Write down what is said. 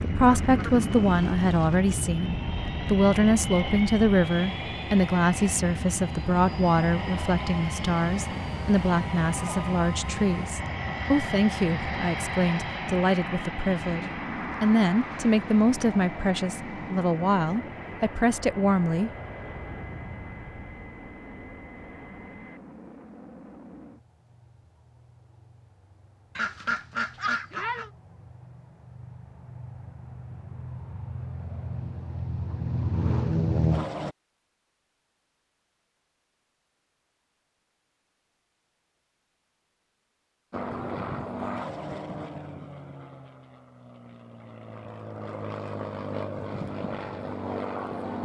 The prospect was the one I had already seen, the wilderness sloping to the river, and the glassy surface of the broad water reflecting the stars and the black masses of large trees. "Oh, thank you," I exclaimed, delighted with the privilege. And then, to make the most of my precious little while, I pressed it warmly,